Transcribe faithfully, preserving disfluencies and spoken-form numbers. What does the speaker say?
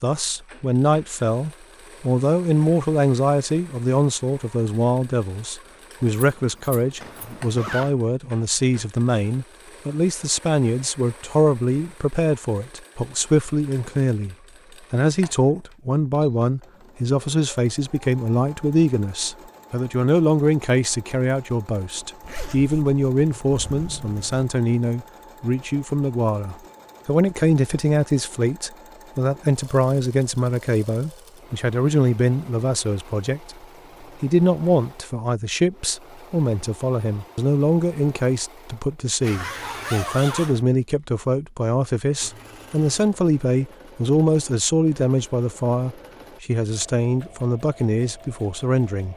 Thus, when night fell, although in mortal anxiety of the onslaught of those wild devils, whose reckless courage was a byword on the seas of the main, at least the Spaniards were tolerably prepared for it, talked swiftly and clearly, and as he talked, one by one, his officers' faces became alight with eagerness, so that you are no longer in case to carry out your boast, even when your reinforcements from the Santo Nino reach you from La Guarda. So when it came to fitting out his fleet for that enterprise against Maracaibo, which had originally been Levasseur's project, he did not want for either ships or men to follow him. He was no longer in case to put to sea. The Infanta was merely kept afloat by artifice, and the San Felipe was almost as sorely damaged by the fire she had sustained from the buccaneers before surrendering.